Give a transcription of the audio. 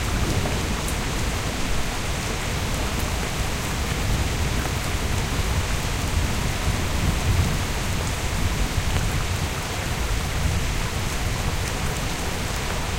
(no speech)